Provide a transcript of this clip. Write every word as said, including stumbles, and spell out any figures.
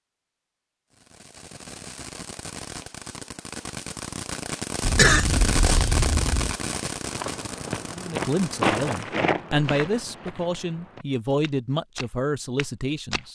A glimpse of Helen, and by this precaution he avoided much of her solicitations.